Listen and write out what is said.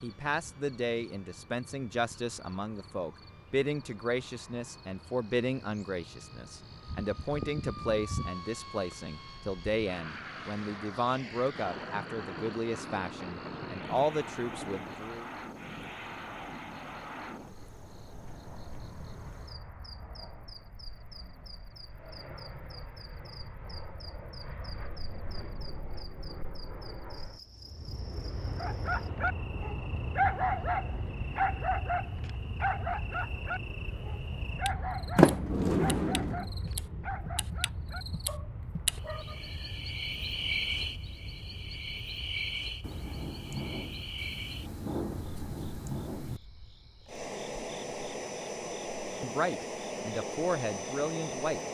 He passed the day in dispensing justice among the folk, bidding to graciousness and forbidding ungraciousness, and appointing to place and displacing till day end, when the divan broke up after the goodliest fashion, and all the troops withdrew. Bright, and a forehead brilliant white.